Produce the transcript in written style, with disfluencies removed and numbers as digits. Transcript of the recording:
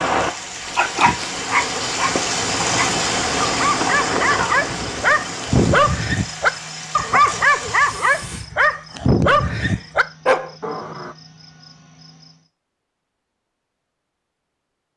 (no speech)